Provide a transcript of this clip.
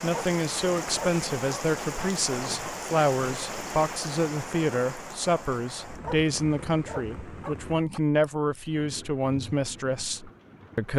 Nothing is so expensive as their caprices, flowers, boxes at the theater, suppers, days in the country, which one can never refuse to one's mistress.